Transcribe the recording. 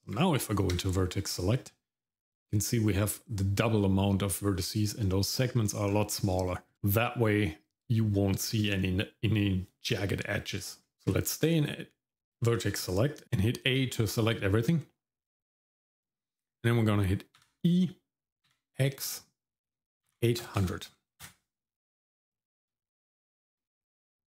Now if I go into vertex select, you can see we have the double amount of vertices and those segments are a lot smaller. That way you won't see any jagged edges. So let's stay in vertex select and hit A to select everything. And then we're going to hit E, X, 800.